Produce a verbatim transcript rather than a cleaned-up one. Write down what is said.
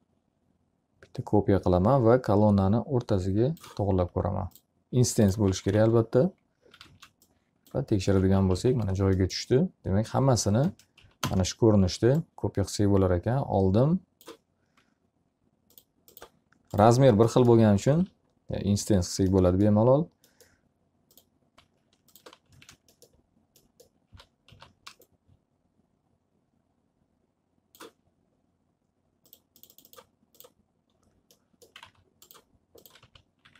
Bitta kopiya qilaman va kolonnani o'rtasiga to'g'rilab ko'raman. Instance bo'lish kerak albatta. Va tekshiradigan bo'lsak, mana joyiga tushdi. Demak, hammasini mana shu ko'rinishda kopiya qilsak bo'lar ekan. Oldim. Razmer bir xil bo'lgani uchun instance qilsak bo'ladi bemalol.